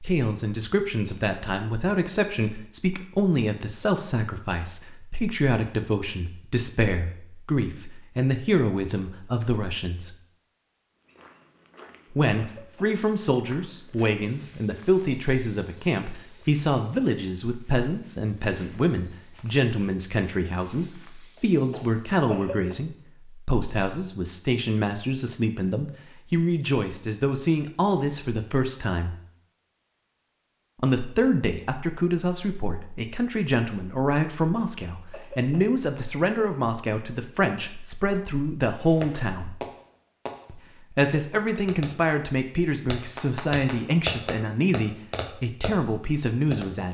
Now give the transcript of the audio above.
Tales and descriptions of that time, without exception, speak only of the self sacrifice, patriotic devotion, despair, grief, and the heroism of the Russians. When, free from soldiers, wagons, and the filthy traces of a camp, he saw villages with peasants and peasant women, gentlemen's country houses, fields where cattle were grazing, post houses with station masters asleep in them, he rejoiced as though seeing all this for the first time. On the third day after Kutuzov's report, a country gentleman arrived from Moscow, and news of the surrender of Moscow to the French spread through the whole town. As if everything conspired to make Petersburg society anxious and uneasy, a terrible piece of news was added.